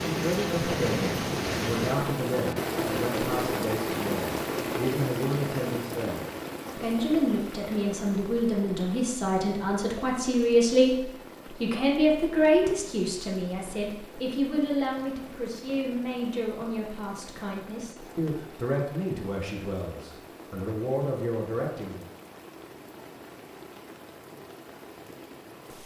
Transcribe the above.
Very comfortable. Down to the left. Benjamin looked at me in some bewilderment on his side and answered quite seriously. You can be of the greatest use to me, I said, if you would allow me to presume, Major, on your past kindness. You direct me to where she dwells, and the reward of your directing